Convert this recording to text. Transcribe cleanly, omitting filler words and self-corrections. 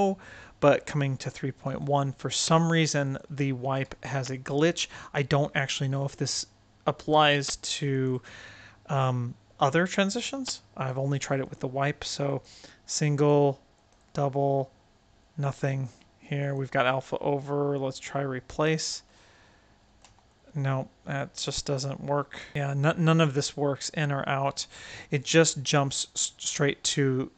but coming to 3.1, for some reason, the wipe has a glitch. I don't actually know if this applies to other transitions. I've only tried it with the wipe, so single, double, nothing here. We've got alpha over. Let's try replace. No, that just doesn't work. Yeah, none of this works in or out. It just jumps straight to